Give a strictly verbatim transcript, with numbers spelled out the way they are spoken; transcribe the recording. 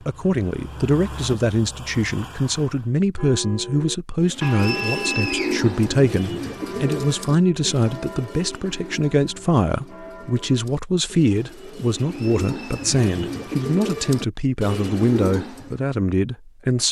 Accordingly, the directors of that institution consulted many persons who were supposed to know what steps should be taken, and it was finally decided that the best protection against fire, which is what was feared, was not water but sand. He did not attempt to peep out of the window, but Adam did, and